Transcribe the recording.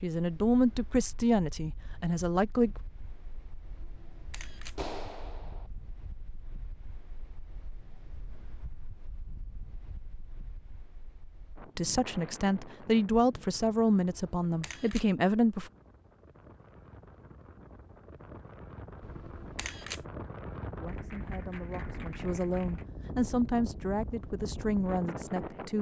She is an adornment to Christianity, and has a likely... to such an extent that he dwelt for several minutes upon them. It became evident before waxen head on the rocks when she was alone, and sometimes dragged it with a string round its neck to